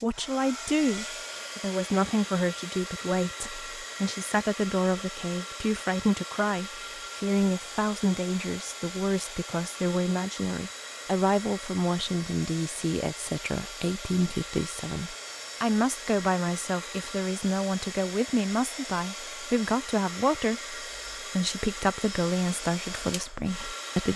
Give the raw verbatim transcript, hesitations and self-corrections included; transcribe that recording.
What shall I do? But there was nothing for her to do but wait, and she sat at the door of the cave, too frightened to cry, fearing a thousand dangers, the worst because they were imaginary. Arrival from Washington, D C, et cetera, eighteen fifty-seven. I must go by myself if there is no one to go with me, mustn't I? We've got to have water. And she picked up the billy and started for the spring.